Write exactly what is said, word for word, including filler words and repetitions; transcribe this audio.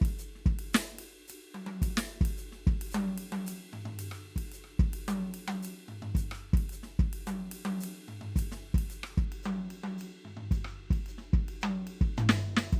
(no speech)